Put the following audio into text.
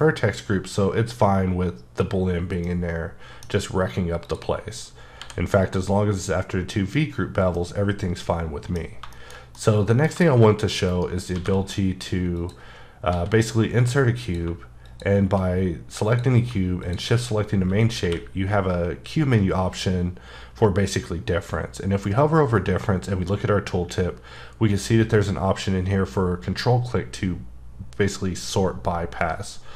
vertex group, so it's fine with the Boolean being in there, just wrecking up the place. In fact, as long as it's after the 2 V group bevels, everything's fine with me. So the next thing I want to show is the ability to basically insert a cube, and by selecting the cube and shift selecting the main shape, you have a cube menu option for basically difference. And if we hover over difference and we look at our tooltip, we can see that there's an option in here for control click to basically sort bypass.